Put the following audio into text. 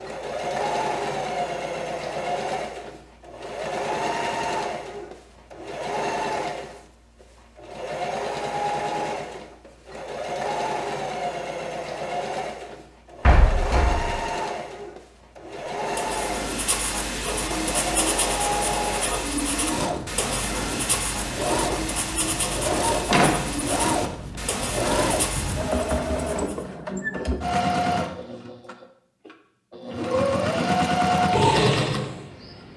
(no speech)